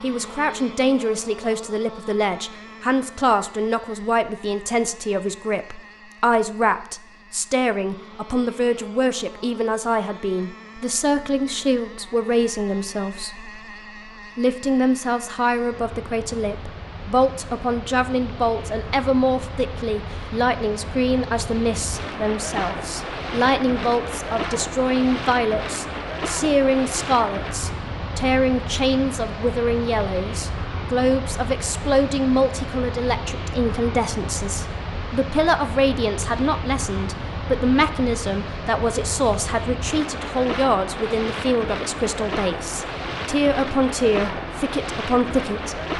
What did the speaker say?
He was crouching dangerously close to the lip of the ledge, hands clasped and knuckles white with the intensity of his grip, eyes rapt, staring, upon the verge of worship even as I had been. The circling shields were raising themselves, lifting themselves higher above the crater lip. Bolt upon javelin bolt, and ever more thickly, lightnings green as the mists themselves. Lightning bolts of destroying violets, searing scarlets, tearing chains of withering yellows, globes of exploding multicoloured electric incandescences. The pillar of radiance had not lessened, but the mechanism that was its source had retreated whole yards within the field of its crystal base. Tier upon tier, thicket upon thicket,